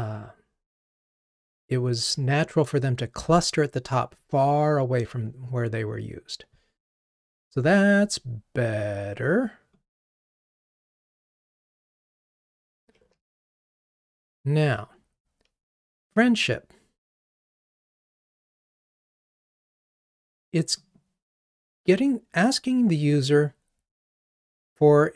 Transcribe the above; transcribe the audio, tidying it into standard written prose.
it was natural for them to cluster at the top far away from where they were used. So that's better. Now, friendship. It's asking the user for